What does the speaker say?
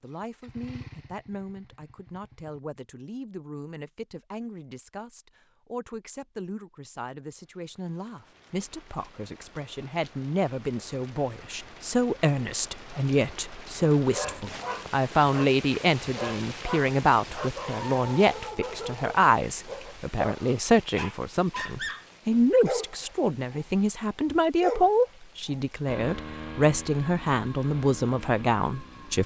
the life of me, at that moment I could not tell whether to leave the room in a fit of angry disgust or to accept the ludicrous side of the situation and laugh. Mr. Parker's expression had never been so boyish, so earnest, and yet so wistful. I found Lady Enterdean peering about with her lorgnette fixed to her eyes, apparently searching for something. "A most extraordinary thing has happened, my dear Paul," she declared, resting her hand on the bosom of her gown.